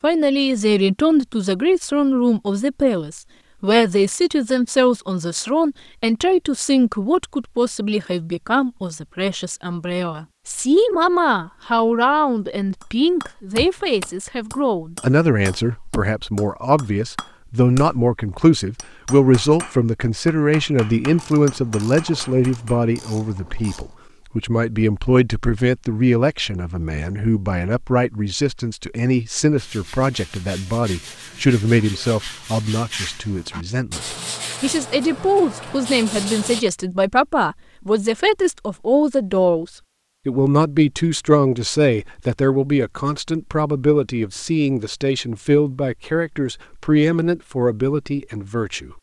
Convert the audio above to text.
Finally, they returned to the great throne room of the palace, where they seated themselves on the throne and tried to think what could possibly have become of the precious umbrella. "See, Mama, how round and pink their faces have grown." Another answer, perhaps more obvious, though not more conclusive, will result from the consideration of the influence of the legislative body over the people, which might be employed to prevent the re-election of a man who, by an upright resistance to any sinister project of that body, should have made himself obnoxious to its resentment. Mrs. Adipose, whose name had been suggested by Papa, was the fattest of all the dolls. It will not be too strong to say that there will be a constant probability of seeing the station filled by characters preeminent for ability and virtue.